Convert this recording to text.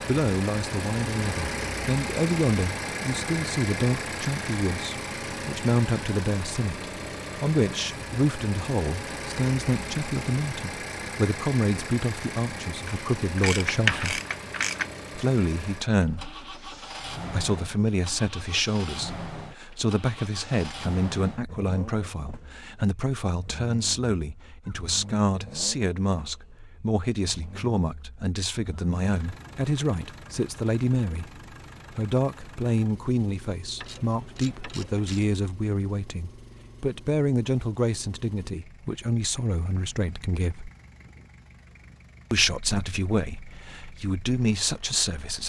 Below lies the wide river, and over yonder you still see the dark chalky woods which mount up to the bare summit, on which, roofed and whole, stands that chapel of the mountain, where the comrades beat off the archers of the crooked Lord of Shalford. Slowly he turned. I saw the familiar set of his shoulders, saw the back of his head come into an aquiline profile, and the profile turned slowly into a scarred, seared mask, more hideously claw-marked and disfigured than my own. At his right sits the Lady Mary, her dark, plain, queenly face marked deep with those years of weary waiting, but bearing the gentle grace and dignity which only sorrow and restraint can give. Shots out of your way, you would do me such a service as